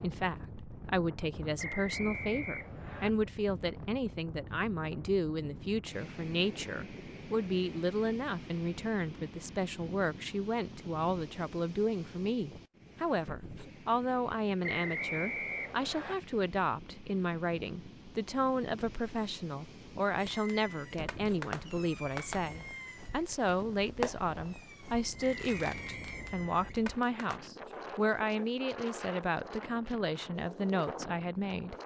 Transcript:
In fact, I would take it as a personal favor and would feel that anything that I might do in the future for nature would be little enough in return for the special work she went to all the trouble of doing for me. However, although I am an amateur, I shall have to adopt, in my writing, the tone of a professional, or I shall never get anyone to believe what I say. And so, late this autumn, I stood erect and walked into my house, where I immediately set about the compilation of the notes I had made.